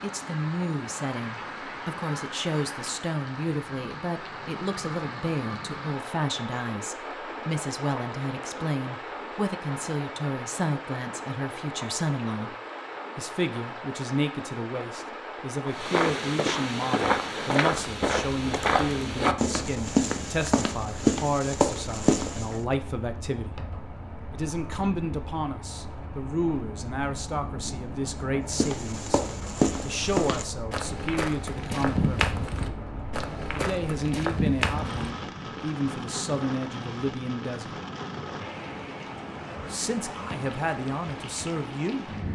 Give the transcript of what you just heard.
It's the new setting. Of course, it shows the stone beautifully, but it looks a little bare to old-fashioned eyes, Mrs. Welland had explained, with a conciliatory side glance at her future son-in-law. His figure, which is naked to the waist, is of a pure Grecian model, the muscles showing the clearly black skin testify to hard exercise and a life of activity. It is incumbent upon us, the rulers and aristocracy of this great city, to show ourselves superior to the common person. Today has indeed been a hot one, even for the southern edge of the Libyan desert. Since I have had the honor to serve you,